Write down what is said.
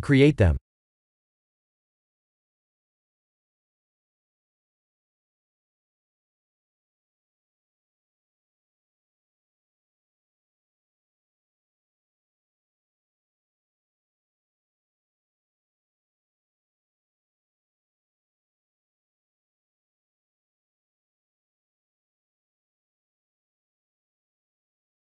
create them.